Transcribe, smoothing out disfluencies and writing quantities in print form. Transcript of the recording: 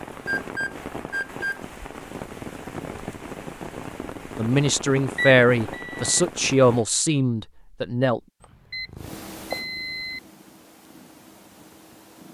The ministering fairy, for such she almost seemed, that knelt